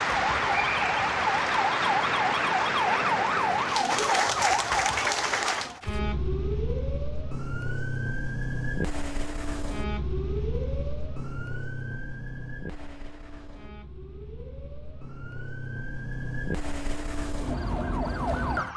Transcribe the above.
(no speech)